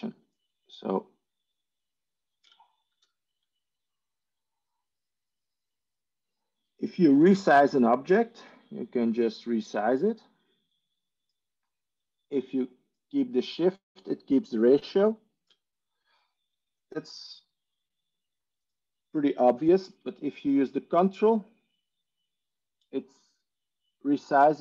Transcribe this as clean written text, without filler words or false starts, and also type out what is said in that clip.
So if you resize an object, you can just resize it. If you keep the shift, it keeps the ratio. It's pretty obvious, but if you use the control, it's resizing